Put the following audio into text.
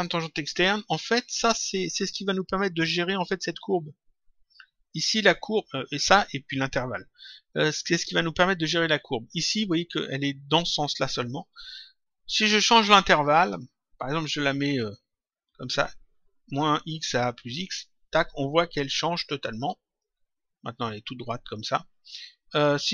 tangente externe, en fait, ça c'est ce qui va nous permettre de gérer en fait cette courbe. Ici la courbe, et ça, et puis l'intervalle. C'est ce qui va nous permettre de gérer la courbe. Ici, vous voyez qu'elle est dans ce sens-là seulement. Si je change l'intervalle, par exemple je la mets comme ça, moins x à plus x, tac, on voit qu'elle change totalement. Maintenant elle est toute droite comme ça. Si